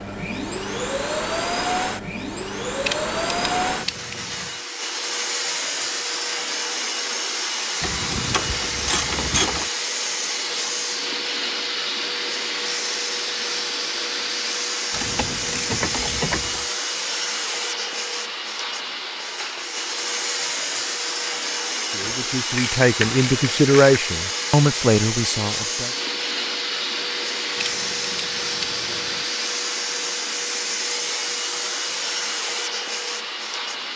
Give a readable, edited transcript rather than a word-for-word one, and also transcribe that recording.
Which is to be taken into consideration. Moments later, we saw a dozen.